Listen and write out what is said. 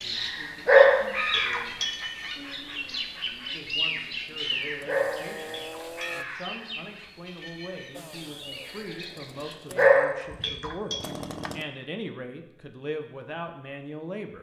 some unexplainable way, he would be free from most of the hardships of the world, and at any rate could live without manual labor.